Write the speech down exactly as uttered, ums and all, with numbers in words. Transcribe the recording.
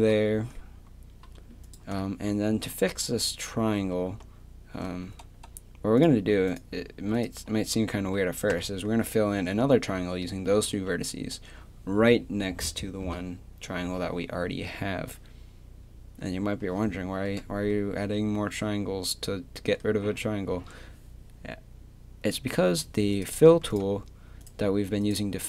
there. Um, and then to fix this triangle, um, what we're going to do, it, it might it might seem kind of weird at first, is we're going to fill in another triangle using those two vertices right next to the one triangle that we already have. And you might be wondering, why, why are you adding more triangles to, to get rid of a triangle? It's because the fill tool that we've been using to